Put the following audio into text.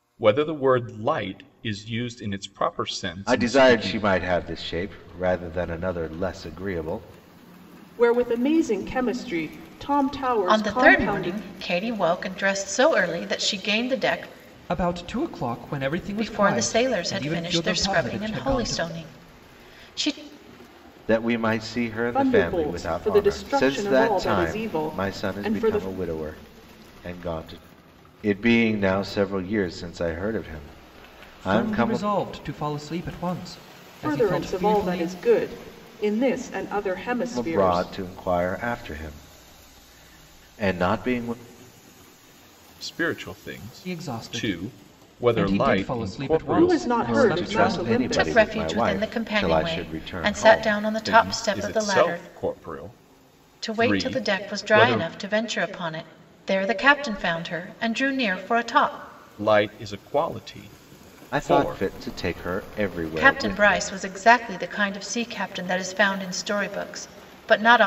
Whether the word light is used in its proper sense? I desired she might have this shape, rather than another less agreeable. Where with amazing chemistry, Tom Towers on the third morning, Katie woke and dressed so early that she gained the deck about 2 o'clock when everything was before quiet, the sailors had finished their scrubbing and holystoning. That we might see her and the family without honor. Since that time, my son has become a widower and gone to... It being now several years since I heard of him, I am resolved to fall asleep at once. Furtherance of all that is good, in this and other hemispheres, abroad to inquire after him, and not being spiritual things. Exhausted. 2. Whether light incorporeal took refuge within the companionway and sat down on the top step of the ladder to wait till the deck was dry enough to venture upon it. There the captain found her and drew near for a talk. Light is a quality. I thought fit to take her everywhere. Captain Bryce was exactly the kind of sea captain that is found in storybooks, but not